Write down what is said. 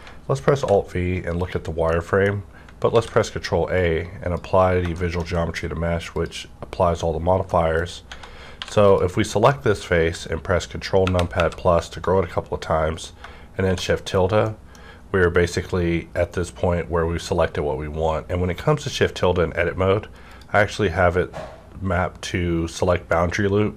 Let's press Alt-V and look at the wireframe, but let's press Control-A and apply the visual geometry to mesh, which applies all the modifiers. So if we select this face and press Control Numpad Plus to grow it a couple of times, and then Shift tilde, we're basically at this point where we've selected what we want. And when it comes to Shift tilde in edit mode, I actually have it mapped to select boundary loop,